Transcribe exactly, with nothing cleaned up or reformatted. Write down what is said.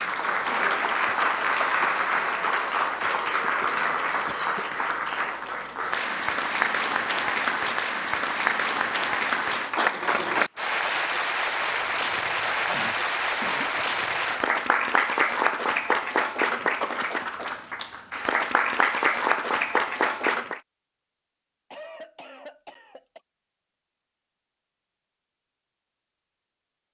(no speech)